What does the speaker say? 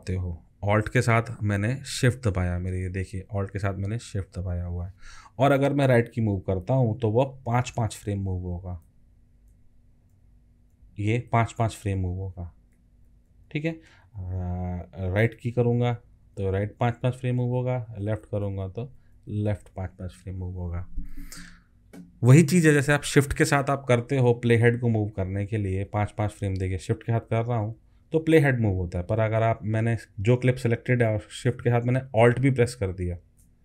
सकते हो। ऑल्ट के साथ मैंने शिफ्ट दबाया, मेरे ये देखिए ऑल्ट के साथ मैंने शिफ्ट दबाया हुआ है, और अगर मैं राइट की मूव करता हूँ तो वह 5-5 फ्रेम मूव होगा, ये 5-5 फ्रेम मूव होगा, ठीक है। राइट की करूँगा तो राइट 5-5 फ्रेम मूव होगा, लेफ़्ट करूँगा तो लेफ़्ट 5-5 फ्रेम मूव होगा। वही चीज़ है जैसे आप शिफ्ट के साथ आप करते हो प्ले हेड को मूव करने के लिए 5-5 फ्रेम देके शिफ्ट के साथ कर रहा हूँ तो प्ले हेड मूव होता है। पर अगर मैंने जो क्लिप सेलेक्टेड है और शिफ्ट के साथ मैंने ऑल्ट भी प्रेस कर दिया